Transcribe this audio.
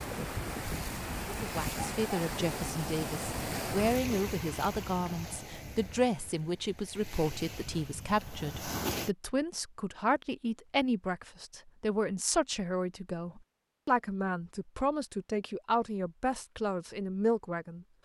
The wax figure of Jefferson Davis, wearing over his other garments the dress in which it was reported that he was captured. The twins could hardly eat any breakfast. They were in such a hurry to go. Like a man to promise to take you out in your best clothes in a milk wagon.